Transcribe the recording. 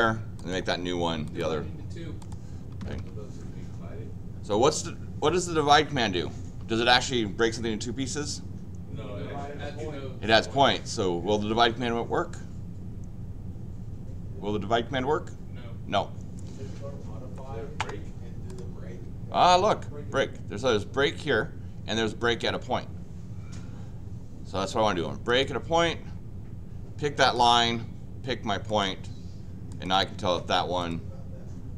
and make that new one the other. Okay. So what does the divide command do? Does it actually break something into 2 pieces? No, it adds points. So will the divide command work? Will the divide command work? No. Ah, look, break. There's break here, and there's break at a point. So that's what I want to do. Break at a point, pick that line, pick my point, and now I can tell if that one